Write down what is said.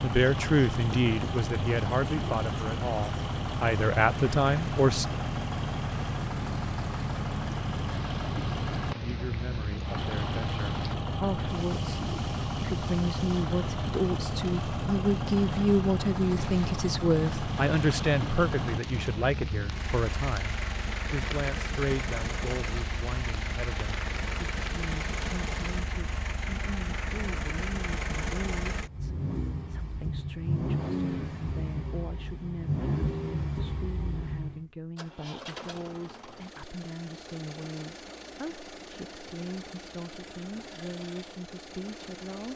The bare truth, indeed, was that he had hardly thought of her at all, either at the time or since. An eager memory of their adventure. Afterwards, if it brings me what it ought to, I will give you whatever you think it is worth. I understand perfectly that you should like it here, for a time. His glance strayed down the gold-roofed winding ahead of them. If you don't want it, you only fool the ladies and girls. Something strange must have happened there, or I should never have heard the screaming I have been going about the halls and up and down the stairway. Oh, she exclaimed and started things, rose into speech at last.